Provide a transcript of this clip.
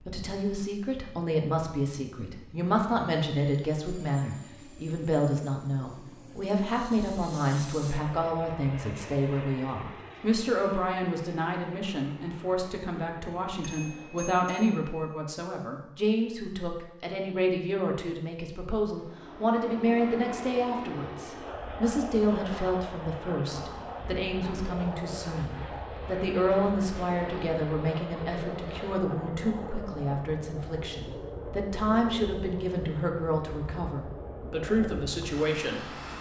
But to tell you a secret, only it must be a secret. You must not mention it at Guestwick Manor. Even Belle does not know. We have half made up our minds to unpack all our things and stay where we are." Mr. O'Brien was denied admission and forced to come back to Washington without any report whatsoever. James, who took at any rate a year or two to make his proposal, wanted to be married the next day afterwards. Mrs. Dale had felt from the first that Eames was coming too soon, that the Earl and the Squire together were making an effort to cure the wound too quickly after its infliction, that time should have been given to her girl to recover. The truth of the situation